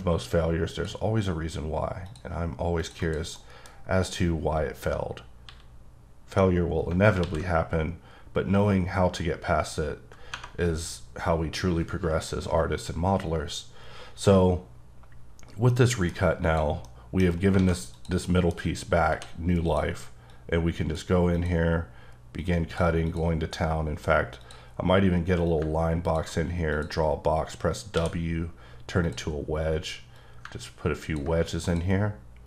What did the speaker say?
most failures, there's always a reason why, and I'm always curious as to why it failed. Failure will inevitably happen, but knowing how to get past it is how we truly progress as artists and modelers. So with this recut now, we have given this middle piece back new life, and we can just go in here, begin cutting, going to town. In fact, I might even get a little line box in here, draw a box, press W, turn it to a wedge, just put a few wedges in here.